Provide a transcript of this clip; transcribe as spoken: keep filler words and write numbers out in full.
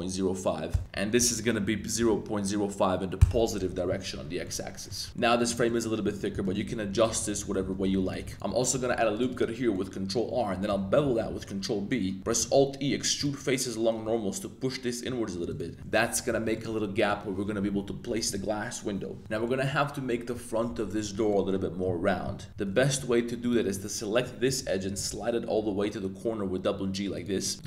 zero five, and this is going to be zero point zero five in the positive direction on the x-axis. Now this frame is a little bit thicker, but you can adjust this whatever way you like. I'm also going to add a loop cut here with control R, and then I'll bevel that with control B. Press alt E, extrude faces along normals to push this inwards a little bit. That's going to make a little gap where we're going to be able to place the glass window. Now we're going to have to make the front of this door a little bit more round. The best way to do that is to select this edge and slide it all the way to the corner with double G like this.